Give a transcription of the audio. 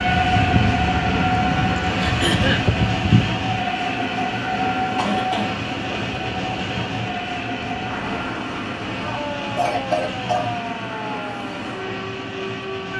(no speech)